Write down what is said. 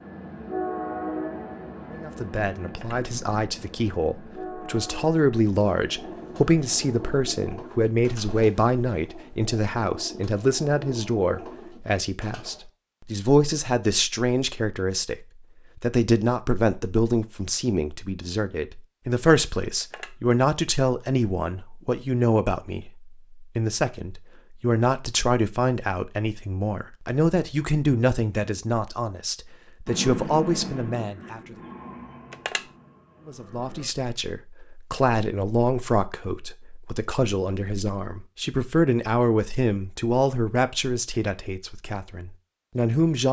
Getting off the bed and applied his eye to the keyhole, which was tolerably large, hoping to see the person who had made his way by night into the house and had listened at his door as he passed. These voices had this strange characteristic, that they did not prevent the building from seeming to be deserted. In the first place, you are not to tell anyone what you know about me. In the second, you are not to try to find out anything more. I know that you can do nothing that is not honest, that you have always been a man after the... He was of lofty stature, clad in a long frock coat, with a cudgel under his arm. She preferred an hour with him to all her rapturous tete-a-tetes with Catherine, and on whom Jean